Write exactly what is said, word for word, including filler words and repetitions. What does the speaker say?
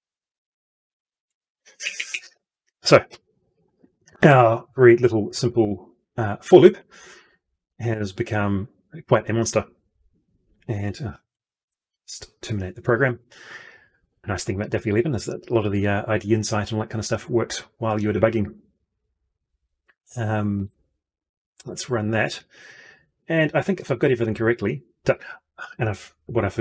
So our very little simple uh, for loop has become quite a monster. And uh, just terminate the program. A nice thing about DAFI eleven is that a lot of the uh, I D Insight and all that kind of stuff works while you're debugging. Um, let's run that. And I think if I've got everything correctly, and I've, what I've